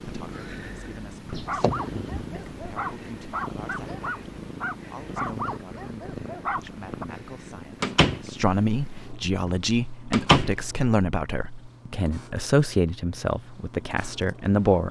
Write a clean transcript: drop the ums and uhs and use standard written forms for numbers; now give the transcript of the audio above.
Photography has given us a glimpse. There will continue our Saturday. All is known regarding which mathematical science, astronomy, geology, and optics can learn about her. Ken associated himself with the caster and the borer.